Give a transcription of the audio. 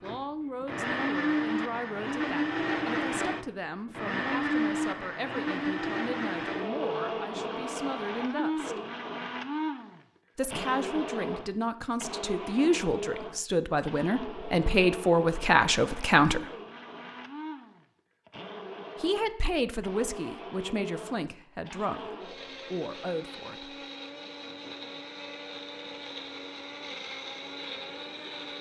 Long roads they were, and dry roads at that. And if I stuck to them from after my supper every evening till midnight or more, I should be smothered in dust. This casual drink did not constitute the usual drink stood by the winner and paid for with cash over the counter. He had paid for the whiskey which Major Flink had drunk, or owed for it.